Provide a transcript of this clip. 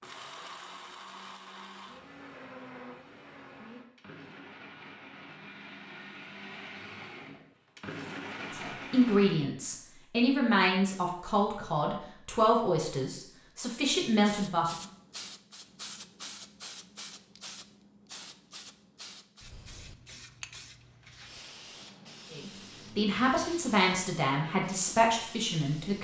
Ingredients: any remains of cold cod, 12 oysters, sufficient melted butter. The inhabitants of Amsterdam had dispatched fishermen to the